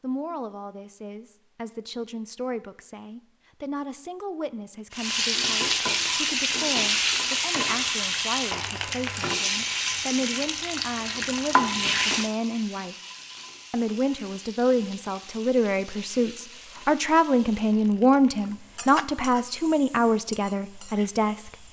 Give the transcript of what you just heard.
The moral of all this is, as the children's storybooks say, that not a single witness has come to this house who could declare, if any actual inquiry took place among them, that Midwinter and I had been living here as man and wife. That Midwinter was devoting himself to literary pursuits. Our traveling companion warned him not to pass too many hours together at his desk,